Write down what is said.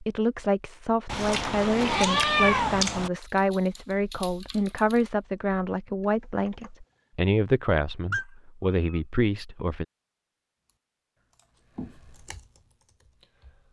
It looks like soft white feathers and it floats down from the sky when it's very cold and covers up the ground like a white blanket. Any of the craftsmen, whether he be priest or